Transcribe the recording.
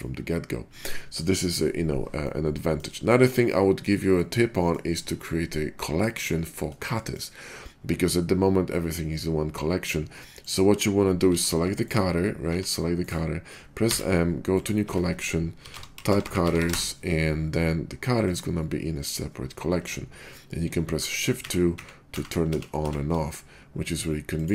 from the get-go. So this is an advantage. Another thing I would give you a tip on is to create a collection for cutters, because at the moment everything is in one collection. So what you want to do is select the cutter, right? Select the cutter, press M, go to new collection, type cutters, and then the cutter is going to be in a separate collection. And you can press Shift 2 to turn it on and off, which is really convenient.